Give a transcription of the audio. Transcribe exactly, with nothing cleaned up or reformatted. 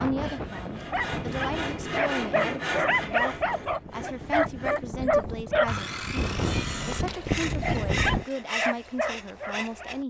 On the other hand, the delight of exploring it might appeal to Belpher, as her fancy represented Blaise Pascal's schemes with such a counterpoise of good as might console her for almost anything.